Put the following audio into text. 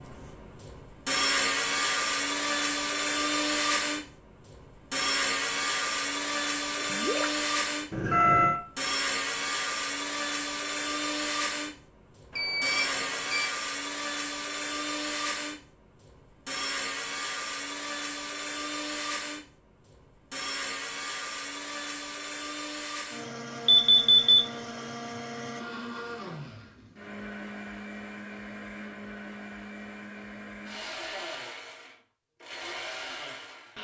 (no speech)